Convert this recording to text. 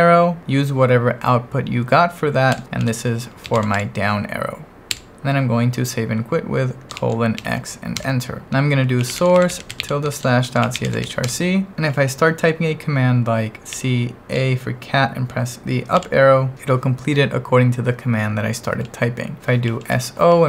arrow, use whatever output you got for that, and this is for my down arrow. Then I'm going to save and quit with :X and enter. And I'm going to do source:/.cshrc. And if I start typing a command like CA for cat and press the up arrow, it'll complete it according to the command that I started typing. If I do SO